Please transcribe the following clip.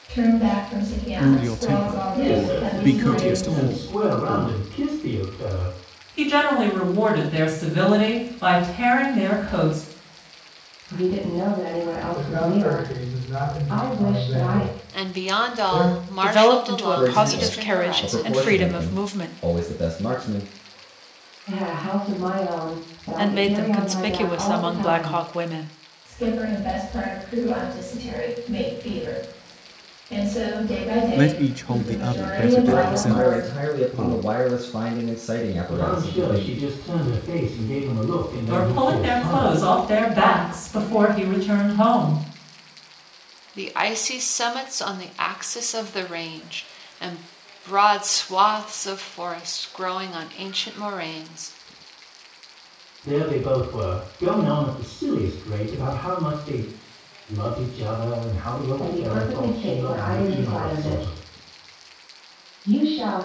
Turn back from Lose your temper, or be courteous to all. Swear around and kiss the au pair. He generally rewarded their civility by tearing their coats. We didn't know that anyone else would either. I wish that I... And beyond all, developed into a positive carriage and freedom of movement. Always the best marksman. I had a house of my own. And made them conspicuous among Black Hawk women. Skipper and best part of crew on dysentery, made fever. And so, day by day, let each hold the other better than himself. Entirely upon the wireless finding and sighting apparatus. She just turned her face and gave him a look. Or pulling their clothes off their backs before he returned home. The icy summits on the axis of the range, and broad swaths of forest growing on ancient moraines. There they both were, going on at the silliest rate about how much they loved each other and how they loved each other. You shall